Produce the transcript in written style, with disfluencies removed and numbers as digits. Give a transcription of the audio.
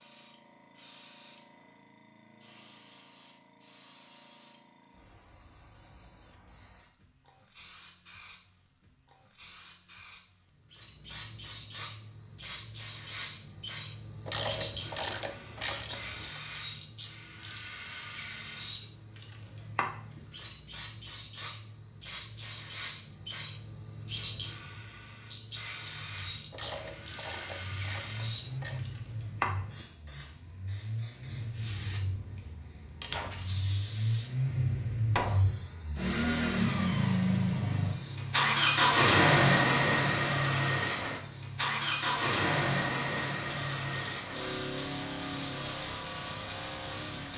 (no speech)